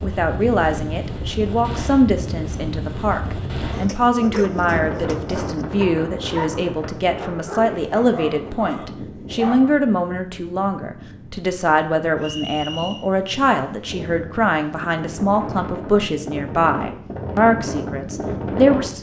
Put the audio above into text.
Without realizing it, she had walked some distance into the park, and pausing to admire a bit of distant view that she was able to get from a slightly elevated point, she lingered a moment or two longer, to decide whether it was an animal or a child that she heard crying behind a small clump of bushes near by. Dark secrets. There were